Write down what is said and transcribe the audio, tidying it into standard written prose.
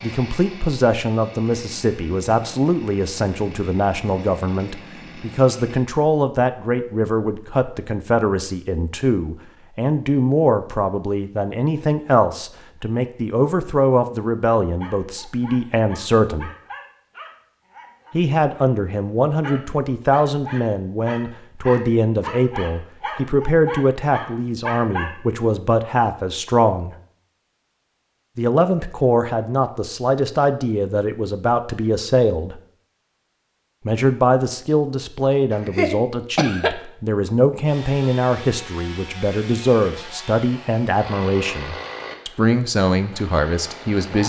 The complete possession of the Mississippi was absolutely essential to the national government because the control of that great river would cut the Confederacy in two, and do more, probably, than anything else to make the overthrow of the rebellion both speedy and certain. He had under him 120,000 men when, toward the end of April, he prepared to attack Lee's army, which was but half as strong. The 11th Corps had not the slightest idea that it was about to be assailed. Measured by the skill displayed and the result achieved, there is no campaign in our history which better deserves study and admiration. Spring sowing to harvest, he was busy